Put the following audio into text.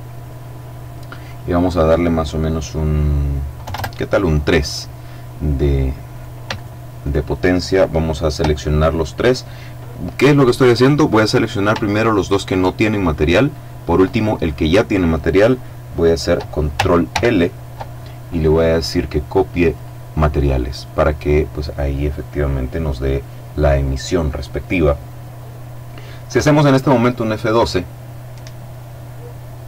y vamos a darle más o menos un, ¿qué tal? Un 3 de potencia. Vamos a seleccionar los 3. ¿Qué es lo que estoy haciendo? Voy a seleccionar primero los 2 que no tienen material, por último el que ya tiene material. Voy a hacer control L y le voy a decir que copie materiales para que pues ahí efectivamente nos dé la emisión respectiva. Si hacemos en este momento un F12,